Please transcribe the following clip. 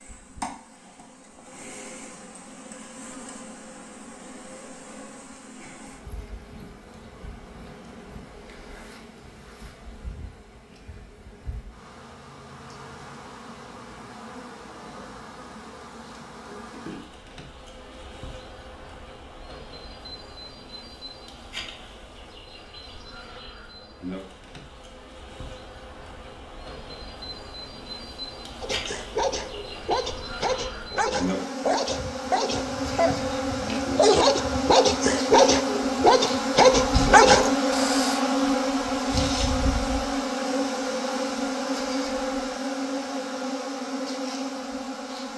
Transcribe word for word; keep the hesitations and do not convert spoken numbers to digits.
No.